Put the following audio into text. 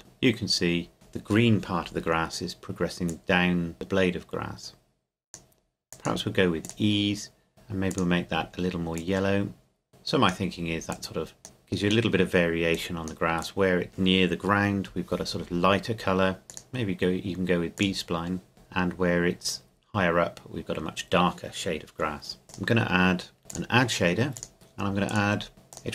you can see the green part of the grass is progressing down the blade of grass. Perhaps we'll go with ease, and maybe we'll make that a little more yellow. So my thinking is that sort of gives you a little bit of variation on the grass. Where it's near the ground, we've got a sort of lighter colour. Maybe you can go with B-spline. And where it's higher up, we've got a much darker shade of grass. I'm going to add an add shader, and I'm going to add